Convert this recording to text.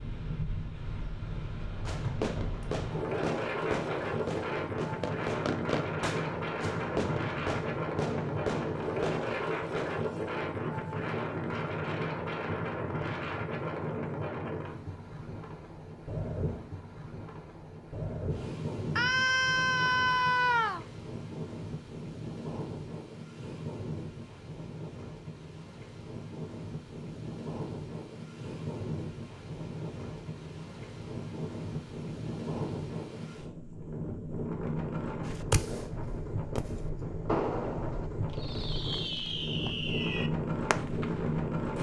(no speech)